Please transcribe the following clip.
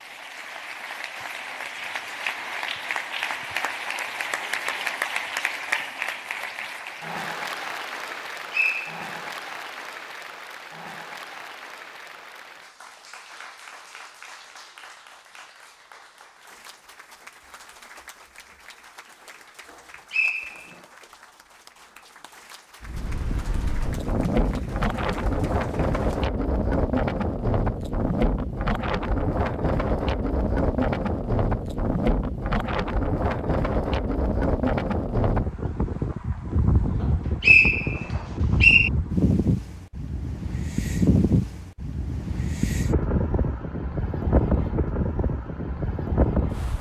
(no speech)